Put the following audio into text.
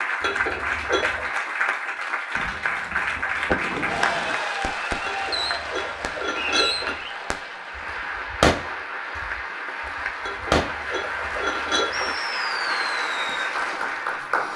(no speech)